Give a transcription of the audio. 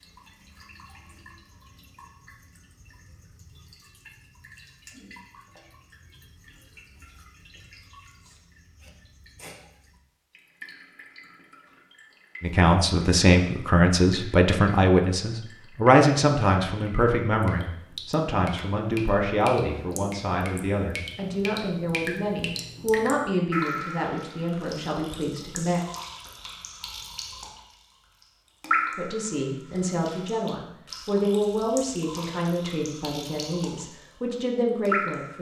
Accounts of the same occurrences by different eyewitnesses, arising sometimes from imperfect memory, sometimes from undue partiality for one side or the other. I do not think there will be many who will not be obedient to that which the Emperor shall be pleased to command. Put to sea and sailed for Genoa, where they were well received and kindly treated by the Genoese, which did them great good.